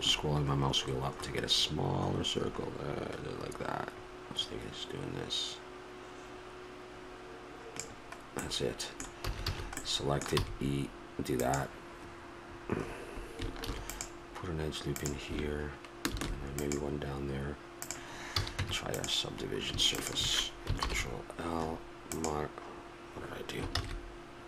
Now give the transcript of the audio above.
scrolling my mouse wheel up to get a smaller circle like that. I was thinking just doing this. That's it. Select it, E, do that. Put an edge loop in here, and maybe one down there. Try our subdivision surface. Control L, mark. What did I do?